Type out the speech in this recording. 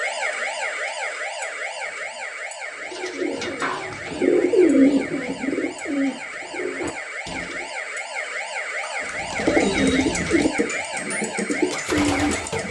(no speech)